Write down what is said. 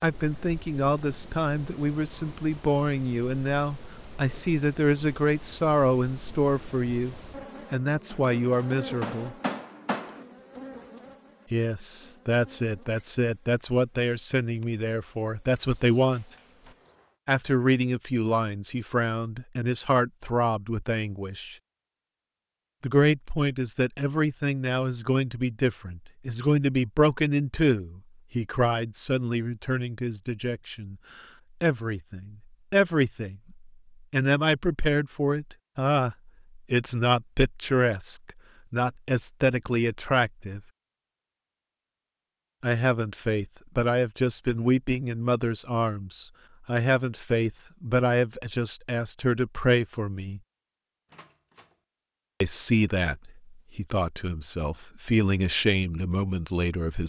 I've been thinking all this time that we were simply boring you, and now I see that there is a great sorrow in store for you, and that's why you are miserable. Yes, that's it. That's what they are sending me there for. That's what they want. After reading a few lines, he frowned, and his heart throbbed with anguish. The great point is that everything now is going to be different, is going to be broken in two, he cried, suddenly returning to his dejection. Everything. And am I prepared for it? Ah, it's not picturesque, not aesthetically attractive. I haven't faith, but I have just been weeping in Mother's arms. I haven't faith, but I have just asked her to pray for me. I see that, he thought to himself, feeling ashamed a moment later of his